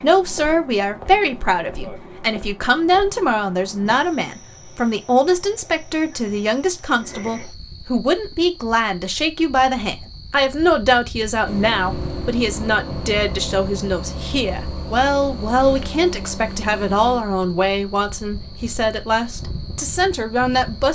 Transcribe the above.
No, sir, we are very proud of you, and if you come down tomorrow there's not a man, from the oldest inspector to the youngest constable, who wouldn't be glad to shake you by the hand. I have no doubt he is out now, but he has not dared to show his nose here." Well, we can't expect to have it all our own way, Watson," he said at last. "To center round that bus